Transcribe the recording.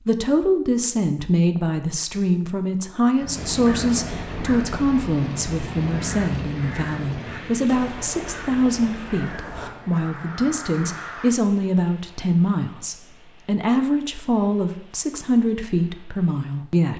The total descent made by the stream from its highest sources to its confluence with the Merced in the valley is about 6,000 feet, while the distance is only about 10 miles, an average fall of 600 feet per mile.